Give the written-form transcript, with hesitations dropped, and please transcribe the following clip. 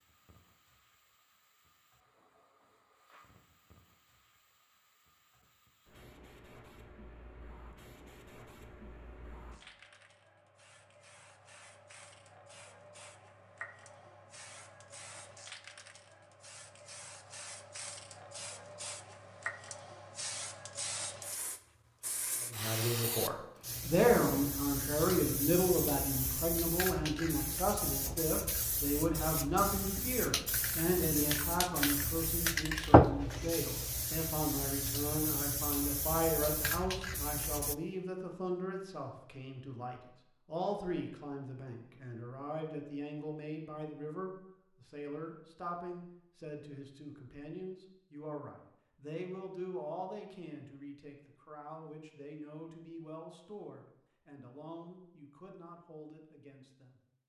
There, on the contrary, in the middle of that impregnable and inaccessible cliff, they would have nothing to fear, and any attack on the persons would certainly fail. If on my return I find a fire at the house, I shall believe that the thunder itself came to light it. All three climbed the bank and arrived at the angle made by the river. The sailor, stopping, said to his two companions, "You are right. They will do all they can to retake the corral which they know to be well stored, and alone you could not hold it against them."